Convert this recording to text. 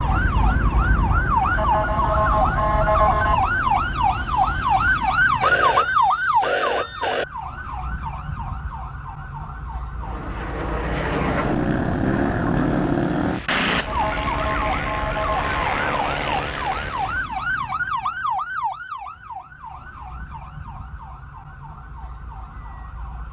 (no speech)